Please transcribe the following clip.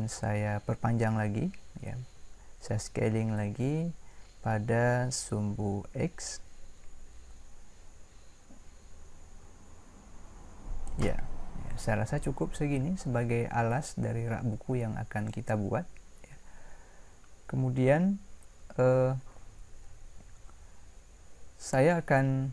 saya perpanjang lagi ya, saya scaling lagi pada sumbu X ya. Saya rasa cukup segini sebagai alas dari rak buku yang akan kita buat ya. Kemudian saya akan